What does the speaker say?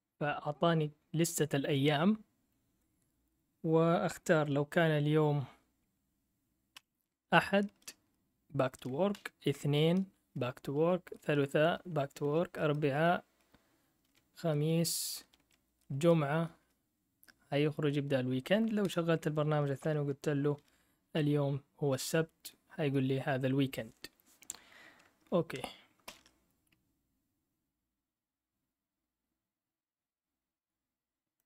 فأعطاني لستة الأيام، وأختار لو كان اليوم أحد back to work، اثنين back to work، ثلاثاء back to work، أربعاء، خميس، جمعة هيخرج يبدأ الويكند. لو شغلت البرنامج الثاني وقلت له اليوم هو السبت هيقول لي هذا الويكند. اوكي